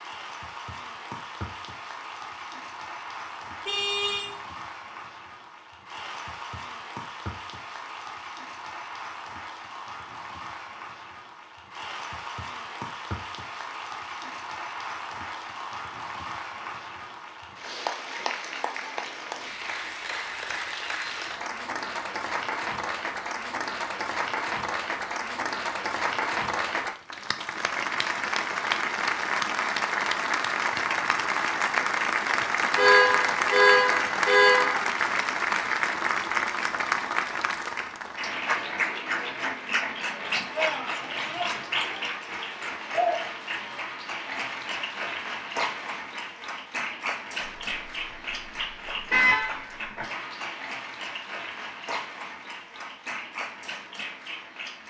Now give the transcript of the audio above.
(no speech)